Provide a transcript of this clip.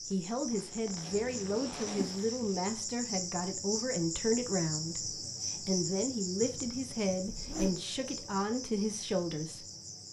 He held his head very low till his little master had got it over and turned it round. And then he lifted his head and shook it on to his shoulders.